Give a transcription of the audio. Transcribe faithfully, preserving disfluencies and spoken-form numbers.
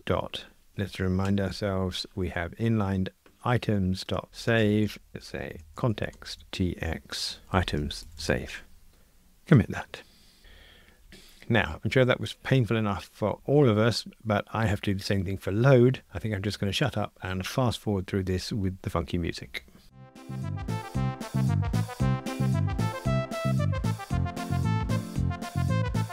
dot. Let's remind ourselves we have inlined items dot save. Let's say context tx items save. Commit that. Now, I'm sure that was painful enough for all of us, but I have to do the same thing for load. I think I'm just going to shut up and fast forward through this with the funky music.